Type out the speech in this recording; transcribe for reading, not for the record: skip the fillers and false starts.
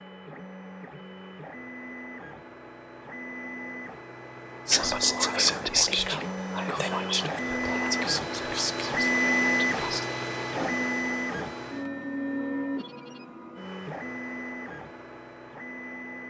(no speech)